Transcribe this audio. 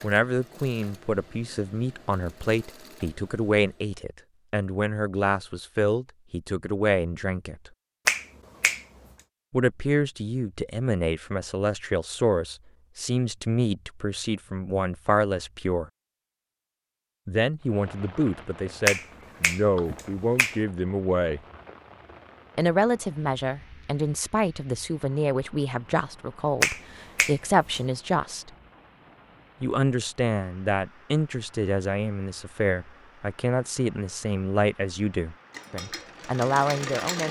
Whenever the queen put a piece of meat on her plate, he took it away and ate it. And when her glass was filled, he took it away and drank it. What appears to you to emanate from a celestial source seems to me to proceed from one far less pure. Then he wanted the boot, but they said, "No, we won't give them away." In a relative measure, and in spite of the souvenir which we have just recalled, the exception is just. You understand that, interested as I am in this affair, I cannot see it in the same light as you do. And allowing their own